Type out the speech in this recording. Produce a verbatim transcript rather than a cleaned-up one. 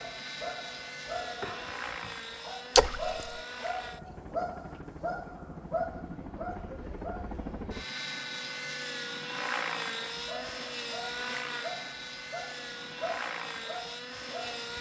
(no speech)